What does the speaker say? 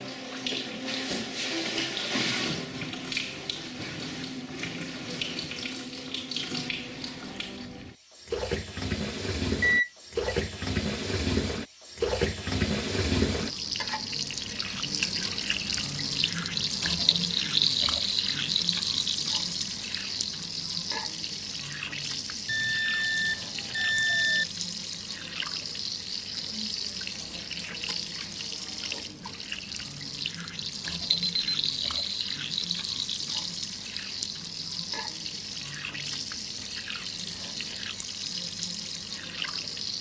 (no speech)